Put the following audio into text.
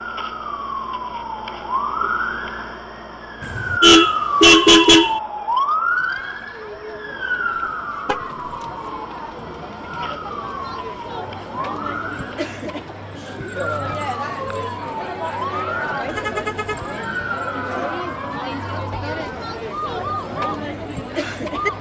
(no speech)